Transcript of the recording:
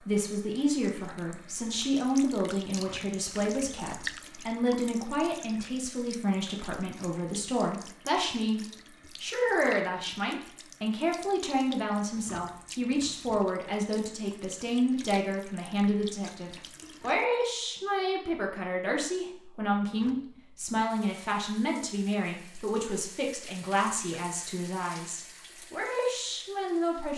This was the easier for her, since she owned the building in which her display was kept, and lived in a quiet and tastefully furnished apartment over the store. Rashmi. Sure, Rashmi. And carefully trying to balance himself, he reached forward as though to take the stained dagger from the hand of the detective. Where's my paper cutter, Darcy? Went on King, smiling in a fashion meant to be merry, but which was fixed and glassy as to his eyes. Where's my little precious